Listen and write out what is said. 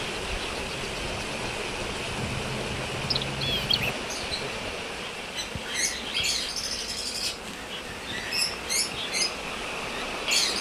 (no speech)